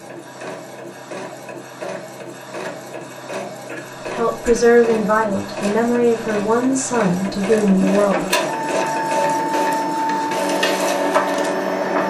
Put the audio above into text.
Help preserve inviolate the memory of her one son to whom the world